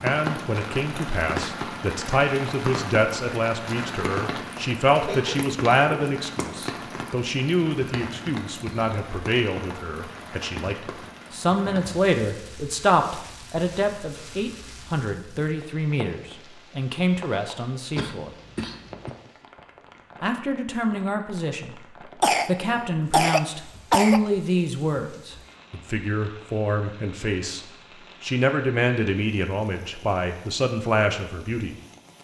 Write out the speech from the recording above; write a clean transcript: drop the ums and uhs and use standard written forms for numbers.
And when it came to pass that tidings of his debts at last reached her, she felt that she was glad of an excuse, though she knew that the excuse would not have prevailed with her had she liked it. Some minutes later, it stopped at a depth of 833 meters and came to rest on the seafloor. After determining our position, the captain pronounced only these words. In figure, form, and face, she never demanded immediate homage by the sudden flash of her beauty.